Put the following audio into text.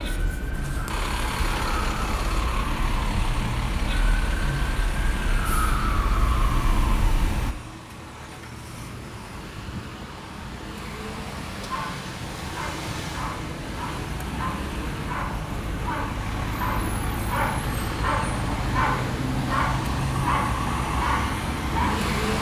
(no speech)